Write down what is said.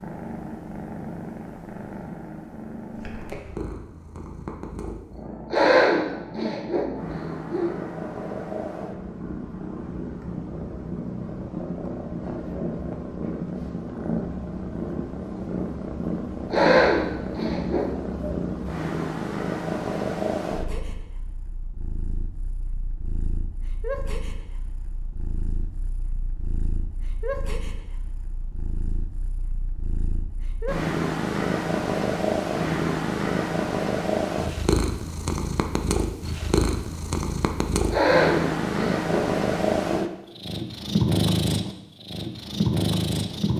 (no speech)